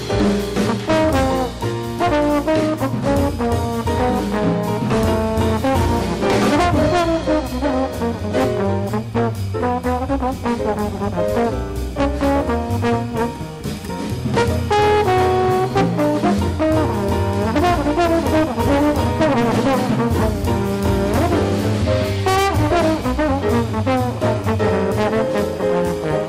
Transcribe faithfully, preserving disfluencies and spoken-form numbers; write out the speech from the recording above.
(no speech)